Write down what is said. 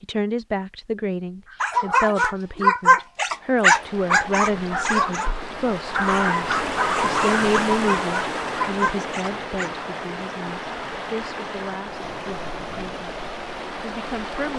He turned his back to the grating and fell upon the pavement, hurled to earth rather than seated, close to Miles, who still made no movement, and with his head bent between his knees. This was the last of the pavement. It had become firmly